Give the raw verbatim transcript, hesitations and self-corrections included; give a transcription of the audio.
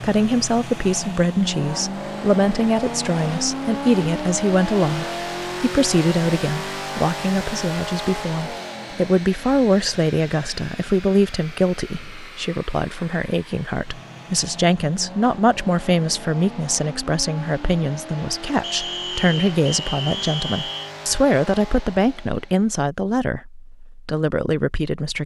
cutting himself a piece of bread and cheese, lamenting at its dryness, and eating it as he went along. He proceeded out again, locking up his lodge as before. "It would be far worse, Lady Augusta, if we believed him guilty," she replied from her aching heart. Missus Jenkins, not much more famous for meekness in expressing her opinions than was Ketch, turned her gaze upon that gentleman. "Swear that I put the banknote inside the letter," deliberately repeated Mister